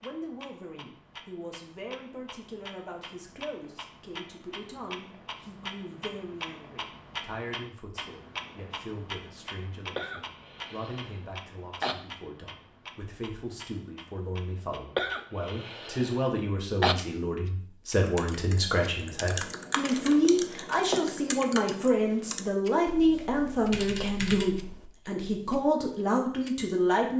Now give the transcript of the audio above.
When the Wolverine, who was very particular about his clothes, came to put it on, he grew very angry. Tired and footsore, yet filled with a strange elation, Robin came back to Locksley before dawn, with faithful Stutely forlornly following. "Well, 'tis well that you are so easy, lording," said Warrenton, scratching his head. "Me free, I shall see what my friends, the lightning and thunder, can do." And he called loudly to the lightning